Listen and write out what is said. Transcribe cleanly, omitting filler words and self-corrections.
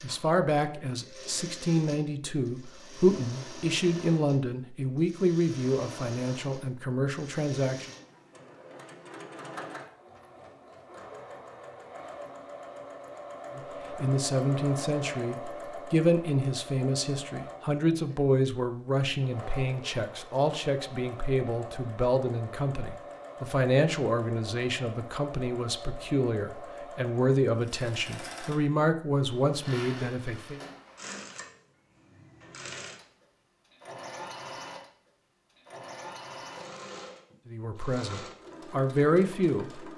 As far back as 1692, Houghton issued in London a weekly review of financial and commercial transactions. In the 17th century, given in his famous history, hundreds of boys were rushing and paying checks, all checks being payable to Belden and Company. The financial organization of the company was peculiar and worthy of attention. The remark was once made that if were present, are very few